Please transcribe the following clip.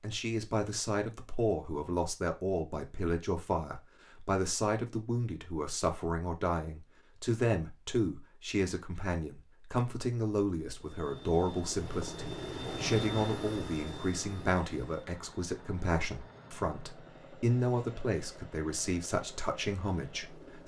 And she is by the side of the poor who have lost their all by pillage or fire, by the side of the wounded who are suffering or dying. To them, too, she is a companion, comforting the lowliest with her adorable simplicity, shedding on all the increasing bounty of her exquisite compassion. Front. In no other place could they receive such touching homage,